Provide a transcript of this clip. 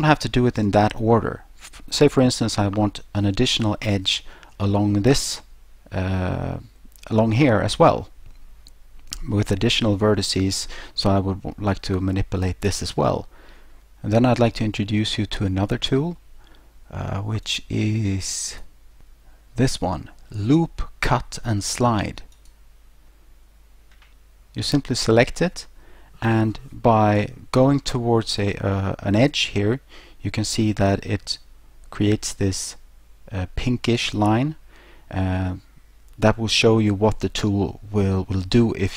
have to do it in that order. Say for instance I want an additional edge along this along here as well, with additional vertices, so I would like to manipulate this as well. And then I'd like to introduce you to another tool, which is this one, Loop, Cut and Slide. You simply select it, and by going towards an edge here, you can see that it creates this pinkish line that will show you what the tool will do if